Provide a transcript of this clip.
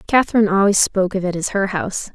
Catherine always spoke of it as her house,